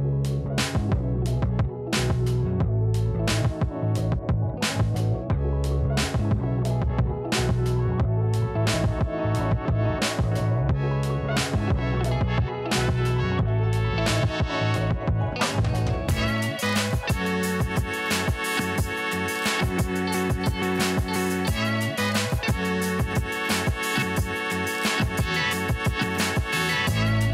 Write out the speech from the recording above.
(no speech)